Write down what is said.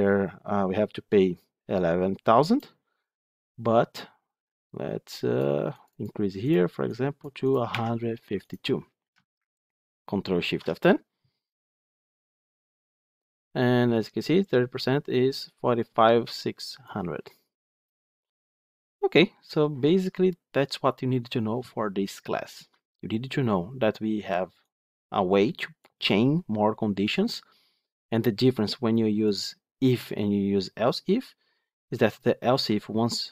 Here we have to pay 11,000, but let's increase here, for example, to 152. Ctrl-Shift-F10. And as you can see, 30% is 45,600. Okay, so basically that's what you need to know for this class. You need to know that we have a way to chain more conditions, and the difference when you use if and you use else if is that the else if, once